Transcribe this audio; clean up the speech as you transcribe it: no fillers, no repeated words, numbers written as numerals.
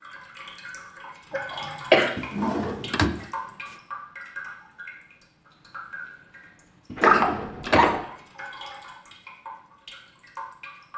(no speech)